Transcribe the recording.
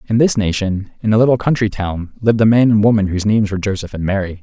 In this nation, in a little country town, lived a man and woman whose names were Joseph and Mary.